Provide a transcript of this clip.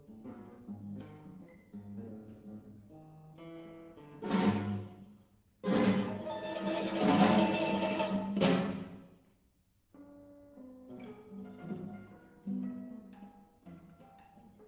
(no speech)